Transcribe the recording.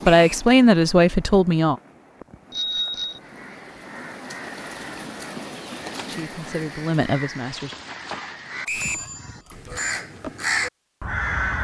but I explained that his wife had told me off. She considered the limit of his master's.